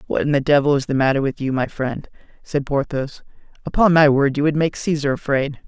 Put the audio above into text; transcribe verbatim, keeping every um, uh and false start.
"What in the devil is the matter with you, my friend?" said Porthos. "Upon my word, you would make Caesar afraid."